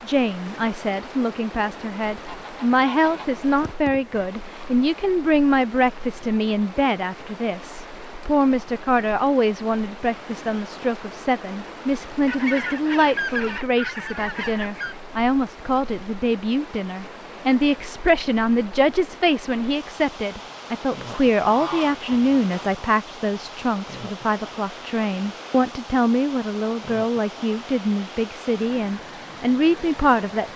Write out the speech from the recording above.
"Jane," I said, looking past her head, "my health is not very good, and you can bring my breakfast to me in bed after this." Poor Mr. Carter always wanted breakfast on the stroke of 7. Miss Clinton was delightfully gracious about the dinner—I almost called it the début dinner—and the expression on the judge's face when he accepted! I felt queer all the afternoon as I packed those trunks for the 5 o'clock train. Want to tell me what a little girl like you did in the big city and read me part of that